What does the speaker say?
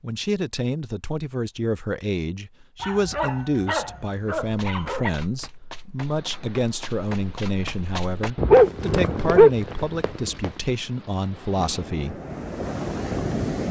When she had attained the 21st year of her age, she was induced by her family and friends, much against her own inclination, however, to take part in a public disputation on philosophy.